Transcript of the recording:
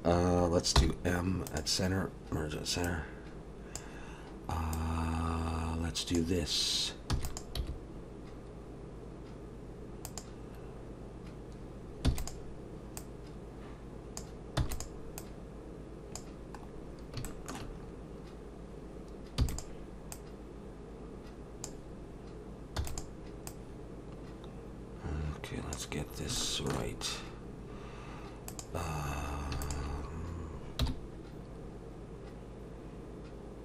Let's do M at center, merge at center. Let's do this. Okay, let's get this right.